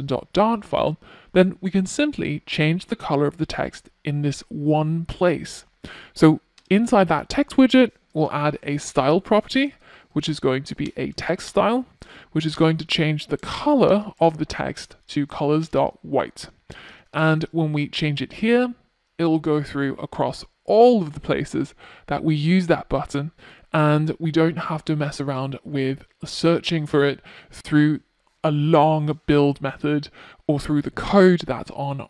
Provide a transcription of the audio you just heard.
.dart file, then we can simply change the color of the text in this one place. So inside that text widget, we'll add a style property, which is going to be a text style, which is going to change the color of the text to colors.white. And when we change it here, it will go through across all of the places that we use that button, and we don't have to mess around with searching for it through a long build method or through the code that's on